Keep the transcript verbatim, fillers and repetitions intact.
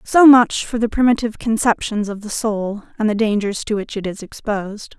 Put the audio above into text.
So much for the primitive conceptions of the soul and the dangers to which it is exposed.